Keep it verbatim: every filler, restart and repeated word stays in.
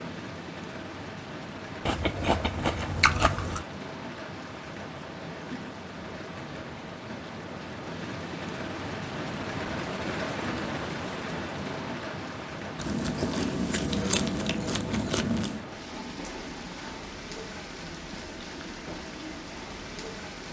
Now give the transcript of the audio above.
(no speech)